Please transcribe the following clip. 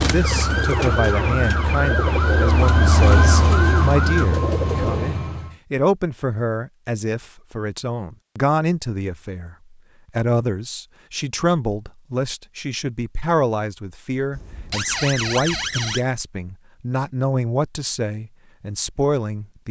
This took her by the hand kindly, as one who says, "My dear, come in." It opened for her as if for its own, gone into the affair. At others she trembled lest she should be paralyzed with fear and stand white and gasping, not knowing what to say, and spoiling